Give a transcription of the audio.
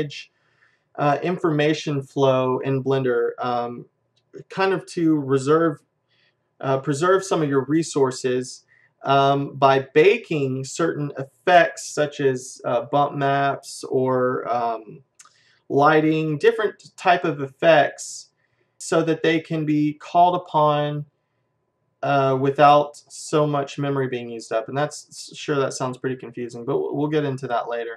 information flow in Blender, kind of to preserve some of your resources by baking certain effects such as bump maps or lighting, different type of effects, so that they can be called upon without so much memory being used up. And that sounds pretty confusing, but we'll get into that later.